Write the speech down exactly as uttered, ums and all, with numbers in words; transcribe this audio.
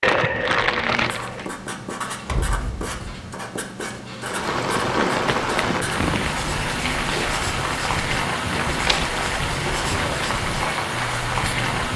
(no speech)